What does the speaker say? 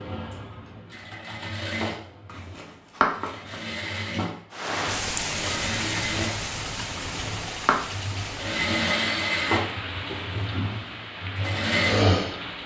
(no speech)